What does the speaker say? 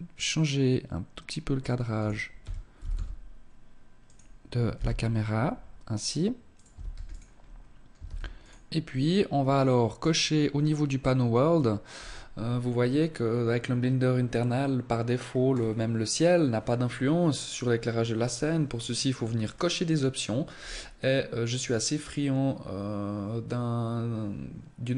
changer un tout petit peu le cadrage de la caméra, ainsi. Et puis on va alors cocher au niveau du panneau World. Vous voyez qu'avec le Blender internal, par défaut, même le ciel n'a pas d'influence sur l'éclairage de la scène. Pour ceci, il faut venir cocher des options. Et je suis assez friand d'une